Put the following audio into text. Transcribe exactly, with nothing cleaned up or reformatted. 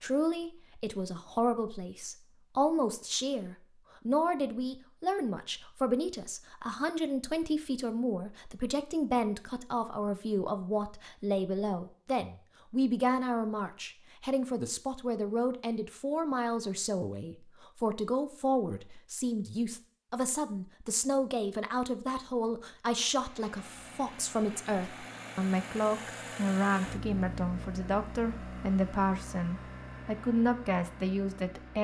Truly, it was a horrible place, almost sheer. Nor did we learn much, for beneath us, a hundred and twenty feet or more, the projecting bend cut off our view of what lay below. Then we began our march, heading for the spot where the road ended four miles or so away, for to go forward seemed useless. Of a sudden, the snow gave, and out of that hole I shot like a fox from its earth. On my cloak, I ran to Gimbleton for the doctor and the parson. I could not guess the use that